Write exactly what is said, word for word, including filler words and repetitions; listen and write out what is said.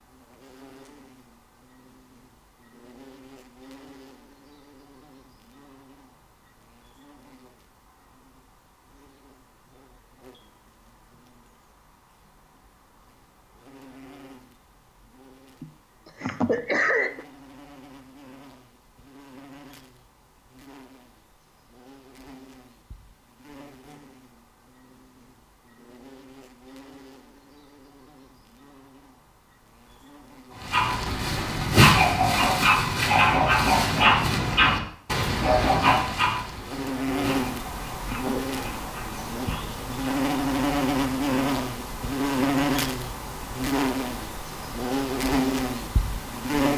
(no speech)